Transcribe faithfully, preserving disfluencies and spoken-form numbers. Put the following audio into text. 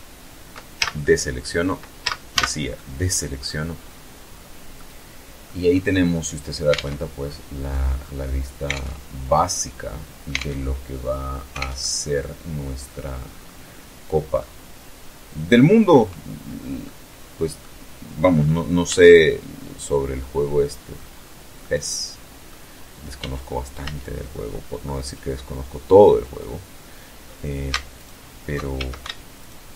deselecciono, decía deselecciono, y ahí tenemos, si usted se da cuenta, pues la, la lista básica de lo que va a ser nuestra Copa del Mundo. Pues vamos, no, no sé sobre el juego este P E S, desconozco bastante del juego, por no decir que desconozco todo el juego, eh, pero